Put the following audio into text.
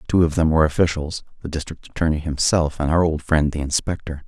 2 of them were officials, the district attorney himself and our old friend the inspector.